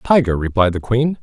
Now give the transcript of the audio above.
"Tiger," replied the Queen.